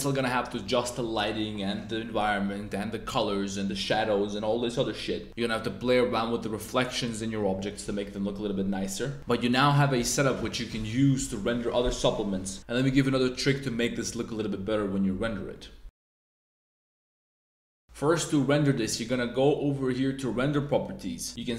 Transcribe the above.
still gonna have to adjust the lighting and the environment and the colors and the shadows and all this other shit. You're gonna have to play around with the reflections in your objects to make them look a little bit nicer. But you now have a setup which you can use to render other supplements. And let me give you another trick to make this look a little bit better when you render it. First, to render this, you're gonna go over here to render properties. You can